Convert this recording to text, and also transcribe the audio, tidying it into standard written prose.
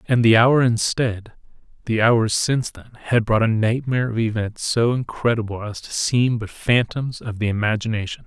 And the hour instead, the hours since then, had brought a nightmare of events so incredible as to seem but phantoms of the imagination.